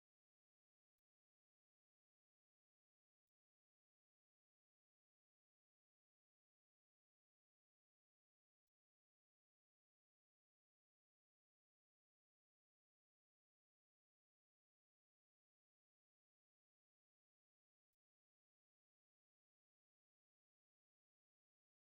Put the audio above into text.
(no speech)